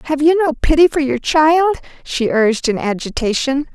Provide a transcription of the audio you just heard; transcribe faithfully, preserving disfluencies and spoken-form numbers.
Have you no pity for your child?" she urged in agitation.